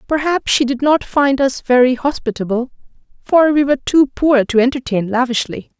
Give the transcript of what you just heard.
Perhaps she did not find us very hospitable, for we were too poor to entertain lavishly.